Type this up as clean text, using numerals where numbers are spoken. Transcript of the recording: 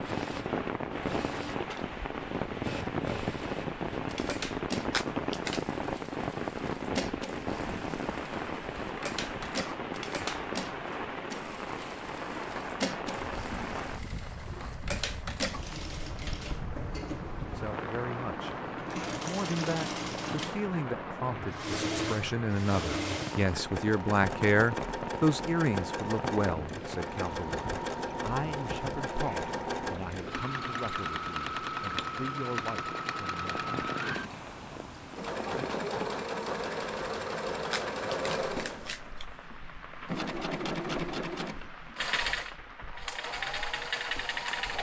Very much. More than that, the feeling that prompted this expression in another. Yes, with your black hair, those earrings would look well, said Castlewood. I am Shepherd Paul, and I have come to wrestle with you, and to free your wife from your captivity.